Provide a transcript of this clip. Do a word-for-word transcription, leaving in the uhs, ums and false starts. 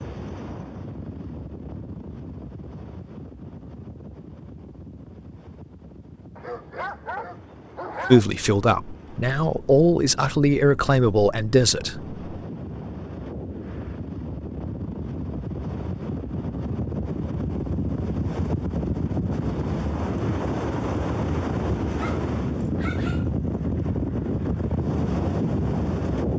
Smoothly filled up. Now all is utterly irreclaimable and desert.